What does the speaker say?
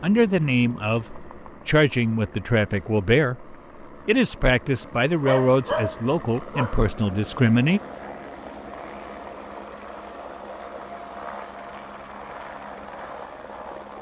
under the name of charging what the traffic will bear. It is practiced by the railroads as local and personal discrimination.